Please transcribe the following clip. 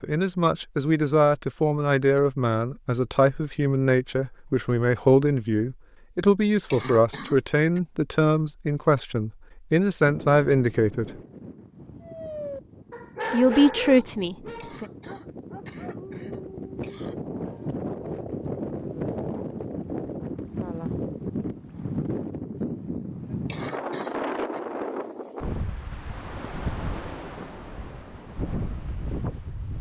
For inasmuch as we desire to form an idea of man as a type of human nature which we may hold in view, it will be useful for us to retain the terms in question, in the sense I have indicated. You'll be true to me.